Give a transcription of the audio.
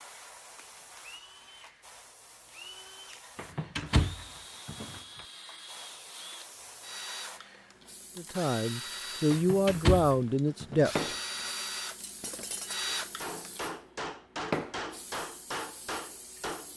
The time till you are drowned in its depths.